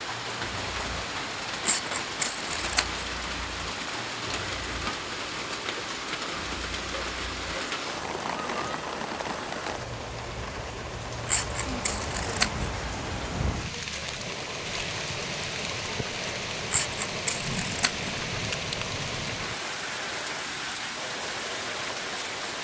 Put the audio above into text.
(no speech)